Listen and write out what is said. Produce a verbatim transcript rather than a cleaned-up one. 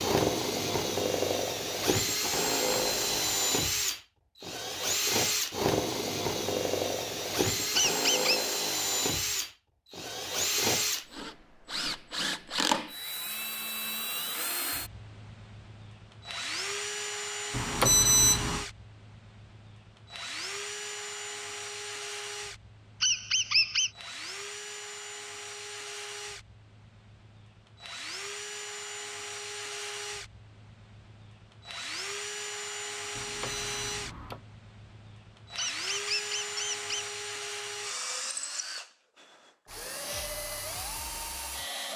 (no speech)